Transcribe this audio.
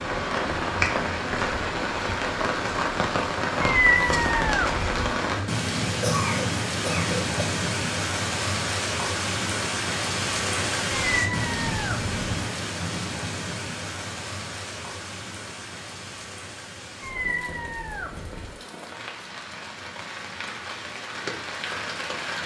(no speech)